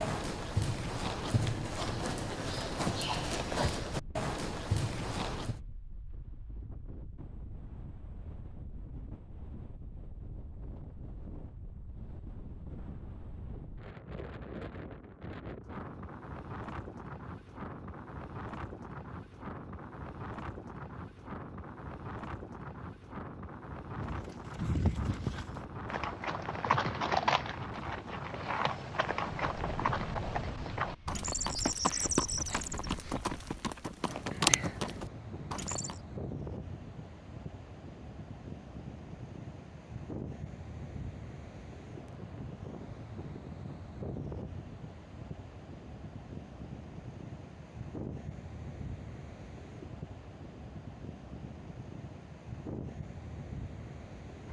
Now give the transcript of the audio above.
(no speech)